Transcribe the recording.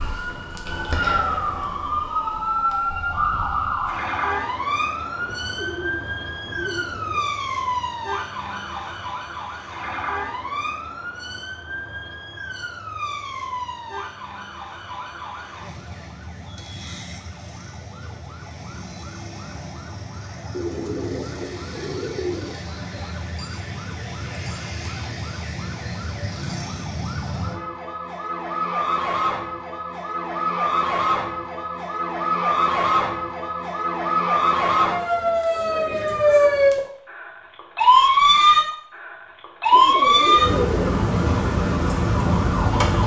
(no speech)